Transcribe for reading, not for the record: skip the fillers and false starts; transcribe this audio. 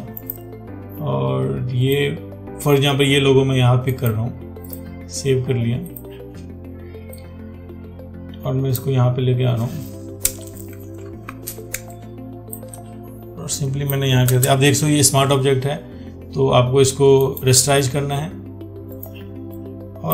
और ये for example ये लोगो मैं यहाँ पे कर रहा हूँ, सेव कर लिया और मैं इसको यहाँ पे लेके आ रहा हूँ और सिंपली मैंने यहाँ कर दिया। आप देख सकते हो ये स्मार्ट ऑब्जेक्ट है, तो आपको इसको रेस्टराइज करना है